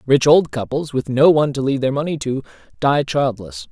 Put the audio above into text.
Rich old couples with no one to leave their money to die childless.